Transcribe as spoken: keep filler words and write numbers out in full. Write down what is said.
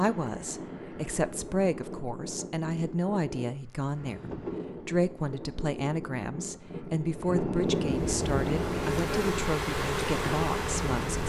I was, except Sprague, of course, and I had no idea he'd gone there. Drake wanted to play anagrams, and before the bridge game started, I went to the trophy room to get box, mugs, and